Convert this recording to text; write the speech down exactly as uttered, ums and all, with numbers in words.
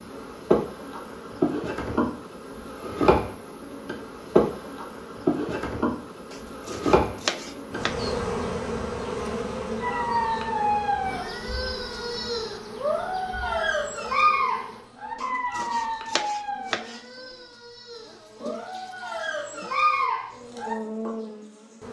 (no speech)